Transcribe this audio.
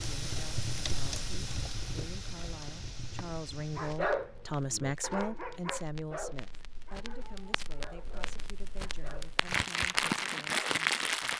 William Carlisle, Charles Ringgold, Thomas Maxwell, and Samuel Smith. Fighting to come this way, they prosecuted their journey with uncommon perseverance and success.